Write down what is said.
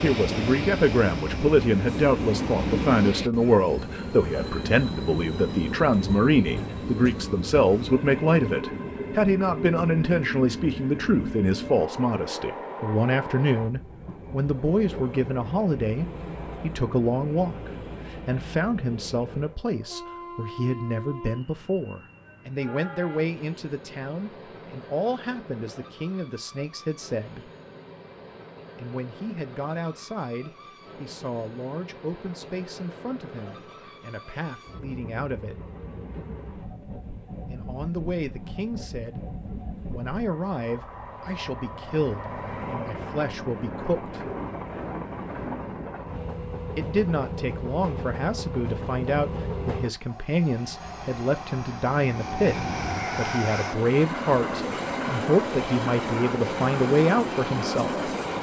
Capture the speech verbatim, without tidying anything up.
Here was the Greek epigram, which Politian had doubtless thought the finest in the world, though he had pretended to believe that the transmarini, the Greeks themselves, would make light of it. Had he not been unintentionally speaking the truth in his false modesty? One afternoon, when the boys were given a holiday, he took a long walk, and found himself in a place where he had never been before. And they went their way into the town, and all happened as the king of the snakes had said. And when he had got outside, he saw a large open space in front of him, and a path leading out of it. And on the way the king said, "When I arrive, I shall be killed, and my flesh will be cooked." It did not take long for Hassebu to find out that his companions had left him to die in the pit, but he had a brave heart, and hoped that he might be able to find a way out for himself.